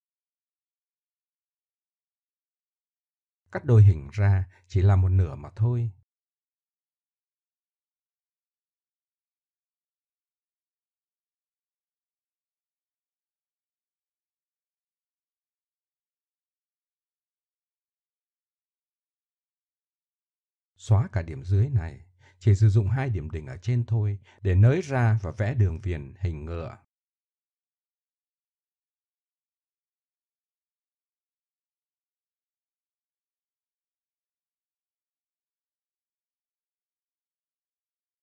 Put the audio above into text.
Cắt đôi hình ra chỉ là một nửa mà thôi. Xóa cả điểm dưới này, chỉ sử dụng 2 điểm đỉnh ở trên thôi để nới ra và vẽ đường viền hình ngựa.